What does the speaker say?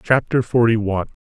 Chapter 41